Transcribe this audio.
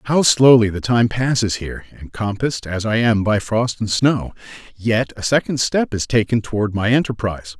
How slowly the time passes here, encompassed as I am by frost and snow, yet a second step is taken toward my enterprise.